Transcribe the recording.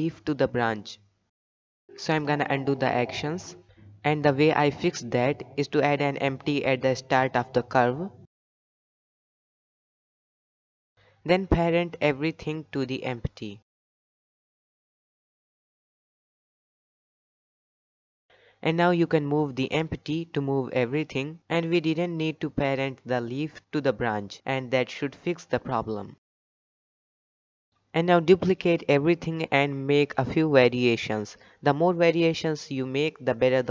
leaf to the branch. So I'm gonna undo the actions, and the way I fix that is to add an empty at the start of the curve. Then parent everything to the empty. And now you can move the empty to move everything, and we didn't need to parent the leaf to the branch, and that should fix the problem. And now duplicate everything and make a few variations. The more variations you make, the better the